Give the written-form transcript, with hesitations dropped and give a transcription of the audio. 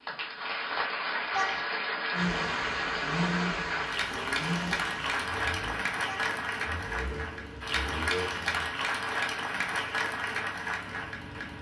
(no speech)